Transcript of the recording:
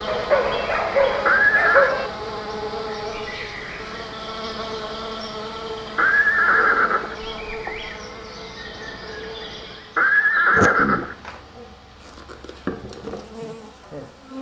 (no speech)